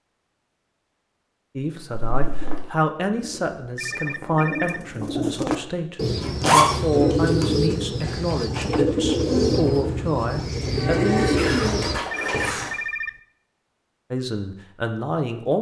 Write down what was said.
"Eve," said I, "how any Satanist can find entrance in such a state. Therefore I must needs acknowledge it, full of joy, at least, brazen and lying